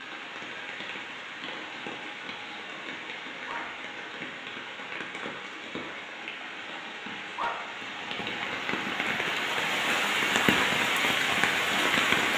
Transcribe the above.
(no speech)